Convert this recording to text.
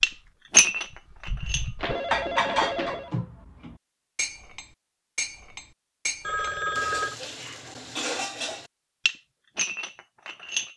(no speech)